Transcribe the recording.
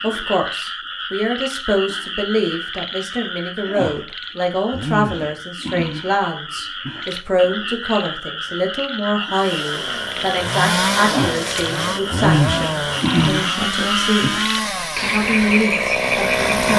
Of course, we are disposed to believe that Mr. Minnigerode, like all travellers in strange lands, is prone to colour things a little more highly than exact accuracy would sanction.